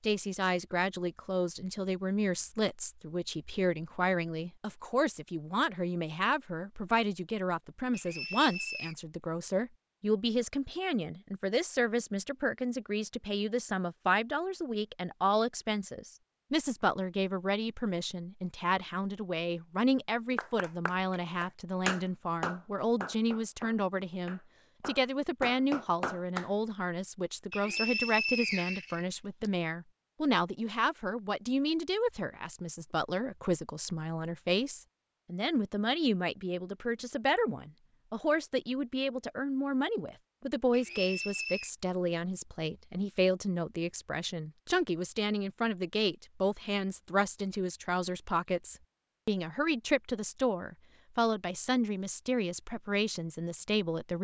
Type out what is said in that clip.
Stacy's eyes gradually closed until they were mere slits through which he peered inquiringly. "Of course, if you want her, you may have her, provided you get her off the premises at once," answered the grocer. "You will be his companion, and for this service Mr. Perkins agrees to pay you the sum of $5 a week and all expenses." Mrs. Butler gave a ready permission, and Tad hounded away, running every foot of the 1.5 miles to the Langdon farm, where old Ginny was turned over to him, together with a brand new halter and an old harness which the grocer had directed his man to furnish with the mare. "Well, now that you have her, what do you mean to do with her?" asked Mrs. Butler, a quizzical smile on her face. "And then with the money you might be able to purchase a better one, a horse that you would be able to earn more money with." But the boy's gaze was fixed steadily on his plate, and he failed to note the expression. Chunky was standing in front of the gate, both hands thrust into his trousers pockets. Being a hurried trip to the store, followed by sundry mysterious preparations in the stable at the